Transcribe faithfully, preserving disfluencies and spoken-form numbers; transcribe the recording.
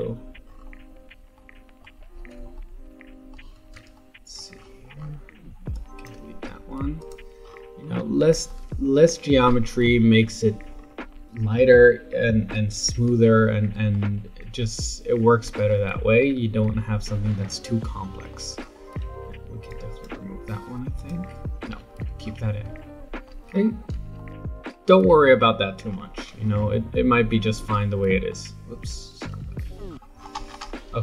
Let's see. Can I read that one? You know, less less geometry makes it lighter and and smoother, and and it just it works better that way. You don't have something that's too complex. We can definitely remove that one, I think. No, keep that in. Okay. Don't worry about that too much. You know, it, it might be just fine the way it is. Whoops.